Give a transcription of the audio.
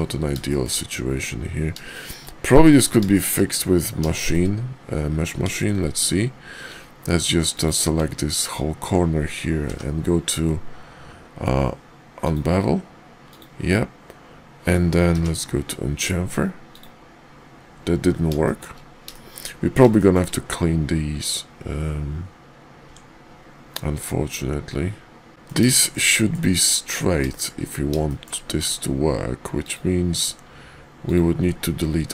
Not an ideal situation here. Probably this could be fixed with mesh machine. Let's see. Let's just select this whole corner here and go to unbevel. Yep. And then let's go to unchamfer. That didn't work. We're probably gonna have to clean these, unfortunately. These should be straight if we want this to work, which means we would need to delete